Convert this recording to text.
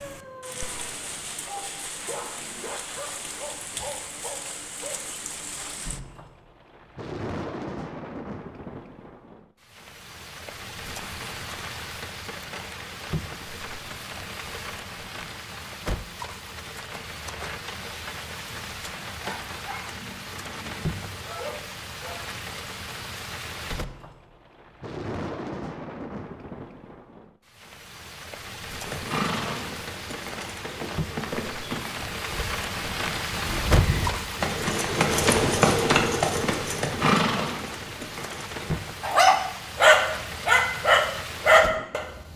(no speech)